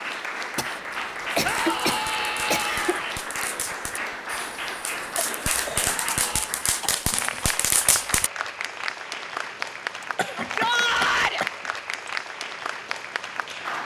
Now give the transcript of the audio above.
(no speech)